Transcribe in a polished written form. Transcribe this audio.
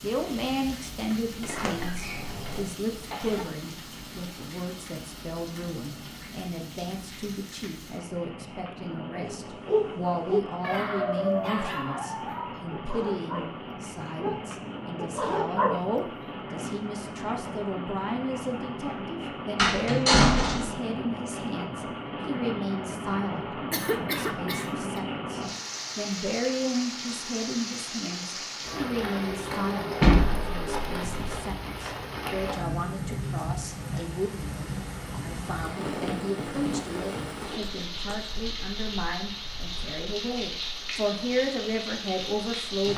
The old man extended his hands, his lips quivering with the words that spelled ruin, and advanced to the chief as though expecting arrest, while we all remained motionless in pitying silence. And does Helen know? Does he mistrust that O'Brien is a detective? Then burying his head in his hands, he remained silent for a space of seconds. Then burying his head in his hands, he remained silent for a space of seconds. Bridge I wanted to cross, a wooden one. I found that the approach to it had been partly undermined and carried away. For here the river had overflowed